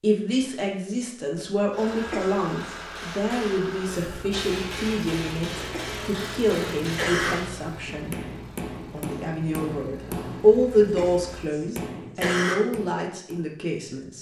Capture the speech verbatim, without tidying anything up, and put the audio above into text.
If this existence were only prolonged, there would be sufficient tedium in it to kill him with consumption. On the Avignon road, all the doors closed and no lights in the casements.